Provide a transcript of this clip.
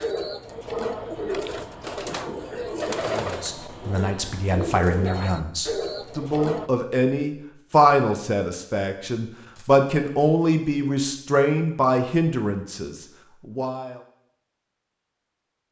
Silence, and the knights began firing their guns. Of any final satisfaction, but can only be restrained by hindrances, while